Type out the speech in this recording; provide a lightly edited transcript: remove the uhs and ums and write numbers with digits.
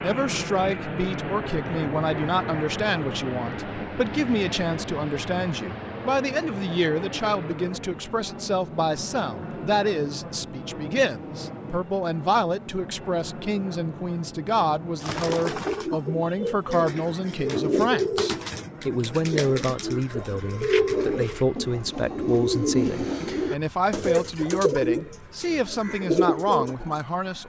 Never strike, beat, or kick me when I do not understand what you want, but give me a chance to understand you. By the end of the year, the child begins to express itself by sound, that is, speech begins. Purple and violet to express kings and queens to God was the color of mourning for cardinals and kings of France. It was when they were about to leave the building that they thought to inspect walls and ceiling. And if I fail to do your bidding, see if something is not wrong with my harness